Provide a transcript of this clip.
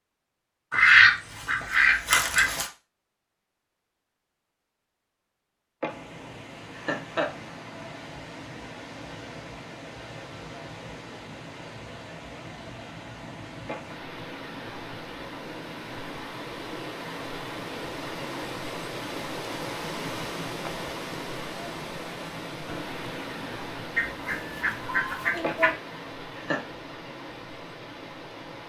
(no speech)